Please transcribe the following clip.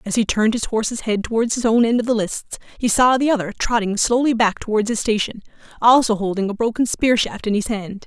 As he turned his horse's head towards his own end of the lists, he saw the other trotting slowly back towards his station, also holding a broken spear shaft in his hand.